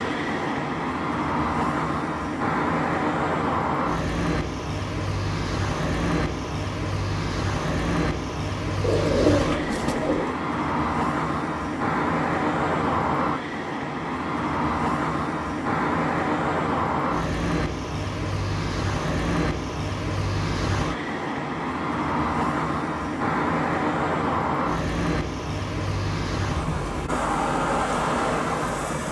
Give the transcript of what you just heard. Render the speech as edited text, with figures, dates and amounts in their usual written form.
(no speech)